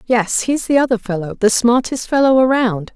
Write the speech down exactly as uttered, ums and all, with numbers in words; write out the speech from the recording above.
Yes, he's the other fellow, the smartest fellow around.